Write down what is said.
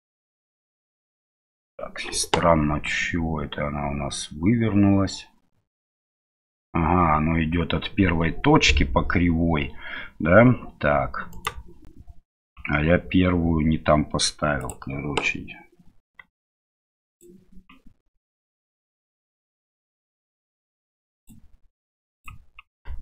Так, и странно, чего это она у нас вывернулась. Ага, оно идет от первой точки по кривой, да? Так. А я первую не там поставил, короче.